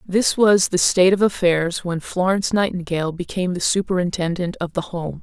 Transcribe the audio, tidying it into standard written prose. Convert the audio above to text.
This was the state of affairs when Florence Nightingale became the superintendent of the home.